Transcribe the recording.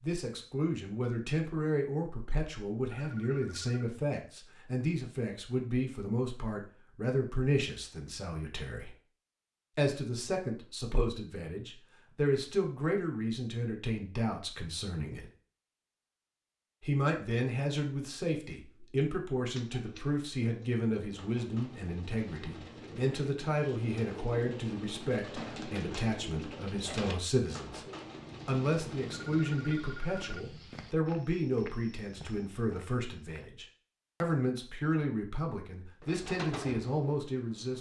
This exclusion, whether temporary or perpetual, would have nearly the same effects, and these effects would be, for the most part, rather pernicious than salutary. As to the second supposed advantage, there is still greater reason to entertain doubts concerning it. He might then hazard with safety, in proportion to the proofs he had given of his wisdom and integrity, and to the title he had acquired to the respect and attachment of his fellow citizens. Unless the exclusion be perpetual, there will be no pretense to infer the first advantage. Governments purely republican, this tendency is almost irresistible.